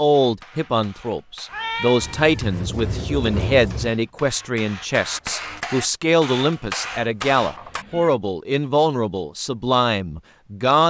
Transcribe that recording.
old hippanthropes, those titans with human heads and equestrian chests, who scaled Olympus at a gallop, horrible, invulnerable, sublime, gods